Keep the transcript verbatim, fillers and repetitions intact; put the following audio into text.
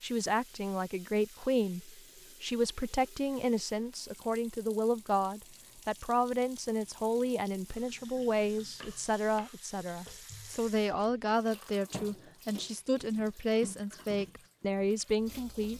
She was acting like a great queen. She was protecting innocence according to the will of God, that providence in its holy and impenetrable ways, et cetera, et cetera. So they all gathered thereto, and she stood in her place and spake, There is being complete,